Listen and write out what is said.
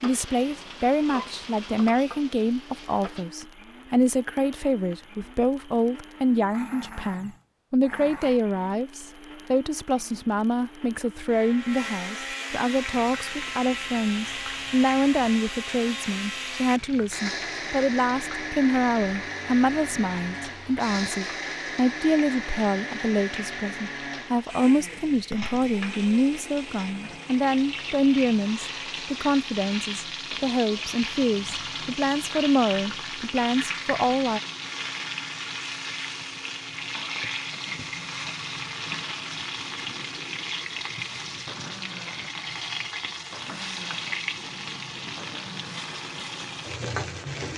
It is played very much like the American game of authors, and is a great favorite with both old and young in Japan. When the great day arrives, Lotus Blossom's mama makes a throne in the house. The other talks with other friends, and now and then with the tradesman. She had to listen, but at last came her hour. Her mother smiled and answered, "My dear little pearl of a lotus blossom, I have almost finished embroidering your new silk garment." And then the endearments, the confidences, the hopes and fears, the plans for the morrow, the plans for all life.